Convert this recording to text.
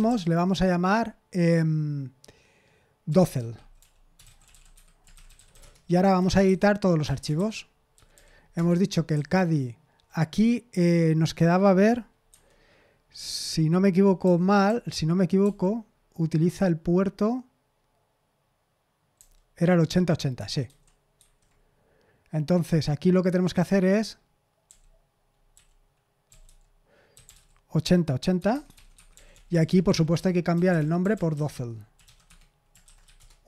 le vamos a llamar Docel. Y ahora vamos a editar todos los archivos. Hemos dicho que el CADI aquí nos quedaba ver, si no me equivoco utiliza el puerto, era el 8080, sí. Entonces aquí lo que tenemos que hacer es 8080 y aquí por supuesto hay que cambiar el nombre por Docel.